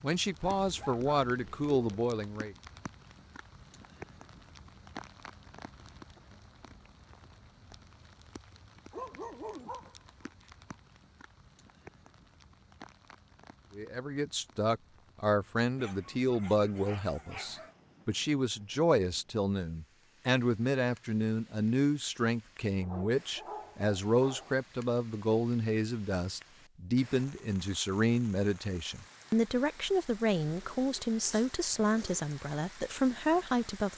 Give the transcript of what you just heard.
when she paused for water to cool the boiling rate. If we ever get stuck, our friend of the teal bug will help us. But she was joyous till noon, and with mid-afternoon a new strength came which, as Rose crept above the golden haze of dust, deepened into serene meditation. The direction of the rain caused him so to slant his umbrella that from her height above